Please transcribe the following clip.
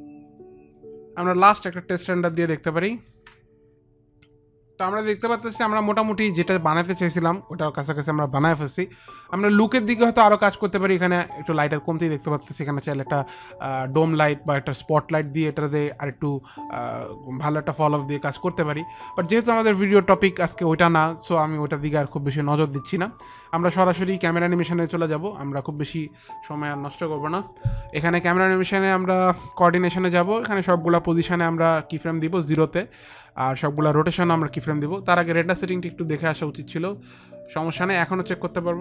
আমরা লাস্ট একটা test render দিয়ে দেখতে পারি। তো আমরা দেখতে পাচ্ছি আমরা মোটামুটি যেটা বানাতে চাইছিলাম ওটার কাছাকাছি আমরা বানায় ফেলছি। আমরা লুকের দিকে হয়তো আরও কাজ করতে পারি। এখানে একটু লাইটের কমতেই দেখতে পাচ্ছি। এখানে চাইলে একটা ডোম লাইট বা একটা স্পটলাইট দিয়ে এটাতে আর একটু ভালো একটা ফল অফ দিয়ে কাজ করতে পারি। বাট যেহেতু আমাদের ভিডিও টপিক আজকে ওইটা না, সো আমি ওইটার দিকে আর খুব বেশি নজর দিচ্ছি না। আমরা সরাসরি ক্যামেরা অ্যানিমেশনে চলে যাব। আমরা খুব বেশি সময় আর নষ্ট করবো না। এখানে ক্যামেরা অ্যানিমেশনে আমরা কোঅর্ডিনেশনে যাব। এখানে সবগুলো পজিশনে আমরা কিফ্রেম দিব 0-তে, আর সবগুলো রোটেশন আমরা কিফ্রেম দিব। তার আগে রেন্ডার সেটিংটি একটু দেখে আসা উচিত ছিল, সমস্যা নেই, এখনও চেক করতে পারবো।